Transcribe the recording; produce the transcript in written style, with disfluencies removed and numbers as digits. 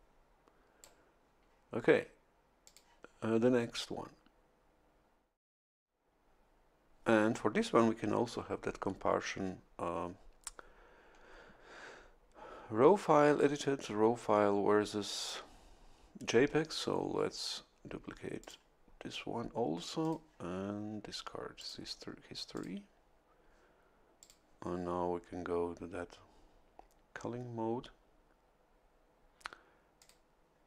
Okay, the next one. And for this one we can also have that comparison raw file edited, raw file versus JPEG. So let's duplicate this one also and discard history. And now we can go to that culling mode.